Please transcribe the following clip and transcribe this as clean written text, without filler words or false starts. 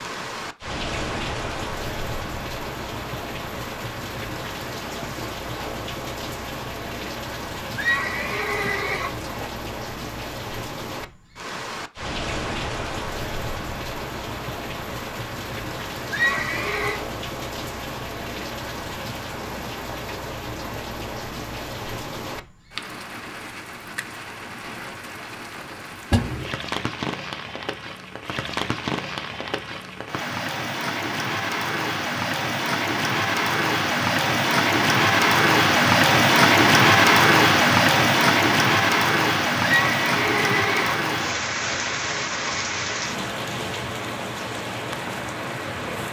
(no speech)